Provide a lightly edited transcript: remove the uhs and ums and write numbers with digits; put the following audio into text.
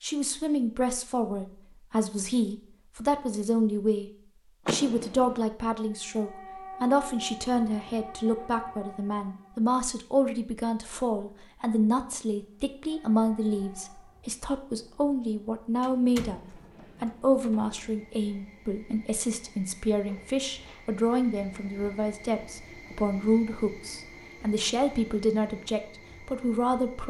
She was swimming breast forward, as was he, for that was his only way. She with a dog-like paddling stroke, and often she turned her head to look backward at the man. The mast had already begun to fall, and the nuts lay thickly among the leaves. His thought was only what now made up an overmastering aim will assist in spearing fish or drawing them from the river's depths upon rude hooks, and the Shell people did not object, but were rather